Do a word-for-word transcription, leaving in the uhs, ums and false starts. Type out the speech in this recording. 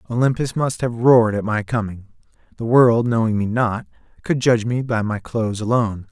Olympus must have roared at my coming. The world, knowing me not, could judge me by my clothes alone.